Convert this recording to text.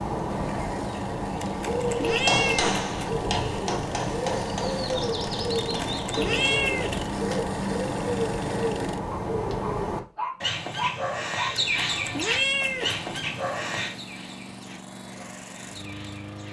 (no speech)